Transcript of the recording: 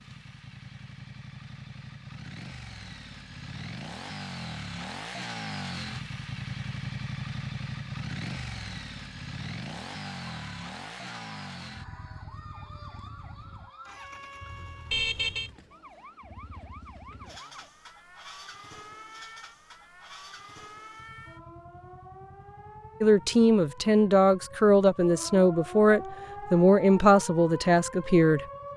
Team of 10 dogs curled up in the snow before it, the more impossible the task appeared.